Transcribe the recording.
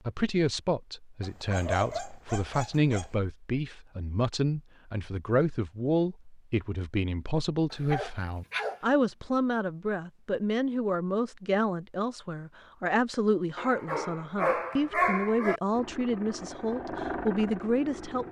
A prettier spot, as it turned out, for the fattening of both beef and mutton, and for the growth of wool, it would have been impossible to have found. I was plumb out of breath, but men who are most gallant elsewhere are absolutely heartless on a hunt. And the way we all treated Mrs. Holt will be the greatest help